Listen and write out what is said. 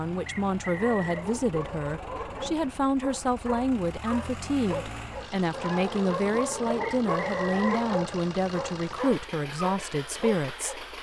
on which Montraville had visited her, she had found herself languid and fatigued, and after making a very slight dinner had lain down to endeavor to recruit her exhausted spirits.